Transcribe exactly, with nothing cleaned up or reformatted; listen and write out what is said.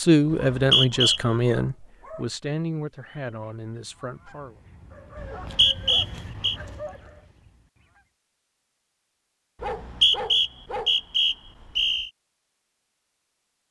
Sue, evidently just come in, was standing with her hat on in this front parlor.